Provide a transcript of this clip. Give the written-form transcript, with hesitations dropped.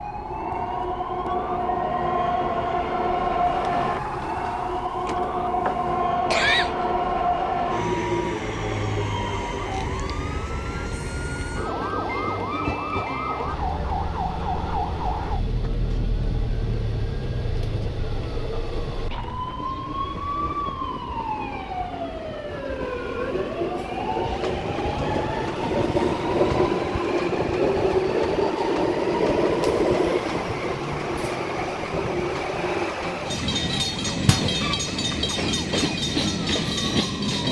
(no speech)